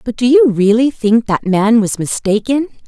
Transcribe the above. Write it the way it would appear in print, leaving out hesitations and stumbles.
But do you really think that man was mistaken?